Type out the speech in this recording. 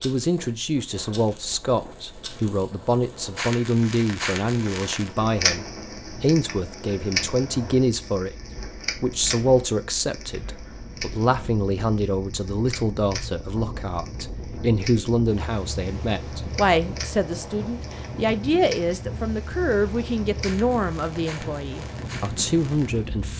It was introduced to Sir Walter Scott, who wrote the Bonnets of Bonnie Dundee for an annual issued by him. Ainsworth gave him 20 guineas for it, which Sir Walter accepted, but laughingly handed over to the little daughter of Lockhart, in whose London house they had met. "Why," said the student, "the idea is that from the curve we can get the norm of the employee." Our 250